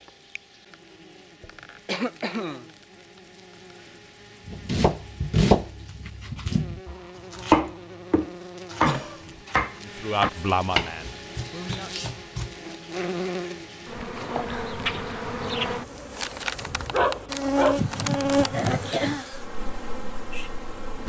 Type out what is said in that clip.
Throughout Blamaland.